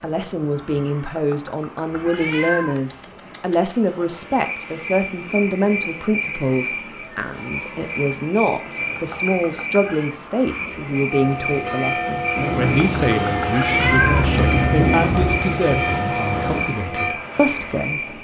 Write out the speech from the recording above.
A lesson was being imposed on unwilling learners, a lesson of respect for certain fundamental principles, and it was not the small struggling states who were being taught the lesson. When these sailors reached the British ship, they found it deserted and uncultivated. Must go.